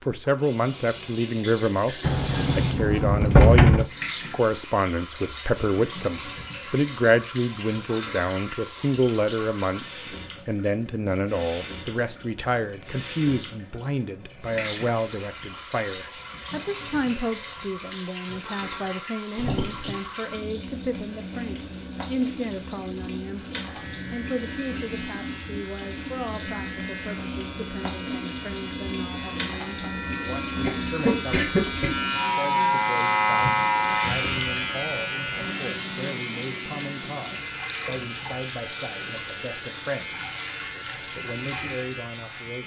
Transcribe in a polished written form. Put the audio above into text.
For several months after leaving Rivermouth, I carried on a voluminous correspondence with Pepper Whitcomb, but it gradually dwindled down to a single letter a month, and then to none at all. The rest retired, confused and blinded by our well-directed fire. At this time Pope Stephen, then attacked by the same enemy, sent for aid to Pippin the Frank, instead of calling on the Emperor, and for the future the papacy was, for all practical purposes, dependent on France and not on the Empire. What German government pledged to blaze bounties, driving them all into the forest where we made common cause, fighting side by side like the best of friends. But when they carried on operations